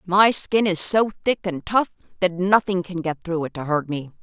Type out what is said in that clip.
My skin is so thick and tough that nothing can get through it to hurt me.